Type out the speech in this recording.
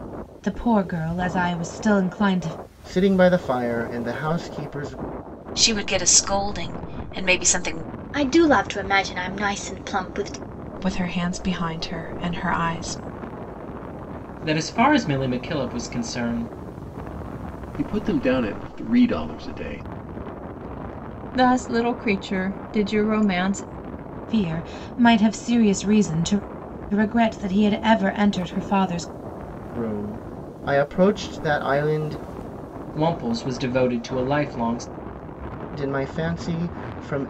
The poor girl, as I was still inclined to... Sitting by the fire in the housekeeper's... She would get a scolding, and maybe something... I do love to imagine I'm nice and plump with her hands behind her and her eyes. That as far as Millie McKillop was concerned... He put them down at $3 a day. Thus, little creature, did your romance... Fear might have serious reason to regret that he had ever entered her father's room. I approached that island. Wumples was devoted to a lifelong... In my fancy, from